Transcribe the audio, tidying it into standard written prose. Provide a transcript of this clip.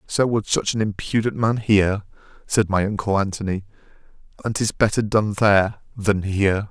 "So would such an impudent man here," said my uncle Antony, "and 'tis better done there than here."